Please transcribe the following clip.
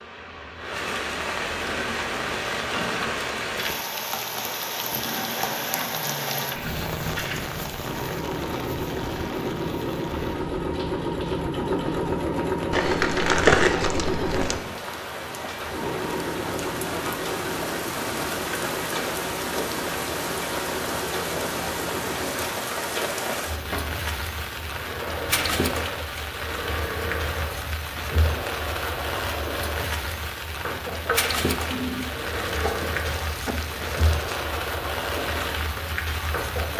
(no speech)